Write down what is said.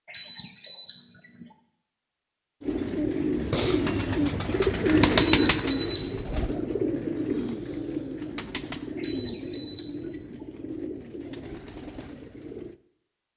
(no speech)